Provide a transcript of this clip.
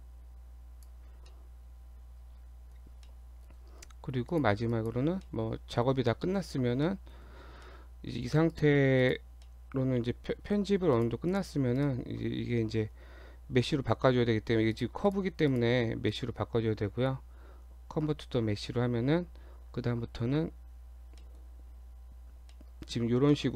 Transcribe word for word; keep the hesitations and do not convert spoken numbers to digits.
그리고 마지막으로는 뭐 작업이 다 끝났으면은 이제 이 상태로는 이제 편집을 어느 정도 끝났으면은 이제 이게 이제 메쉬로 바꿔줘야 되기 때문에, 이게 지금 커브기 때문에 메쉬로 바꿔줘야 되고요. 컨버트 더 메쉬로 하면은 그 다음부터는 지금 이런 식으로